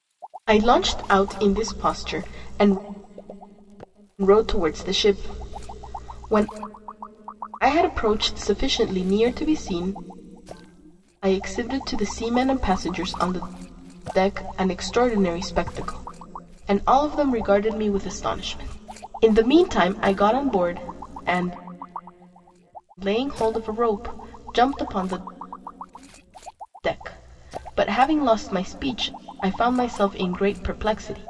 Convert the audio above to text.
I launched out in this posture and rowed towards the ship. When I had approached sufficiently near to be seen, I exhibited to the seamen and passengers on the deck an extraordinary spectacle, and all of them regarded me with astonishment. In the meantime I got on board, and, laying hold of a rope, jumped upon the deck. But having lost my speech, I found myself in great perplexity.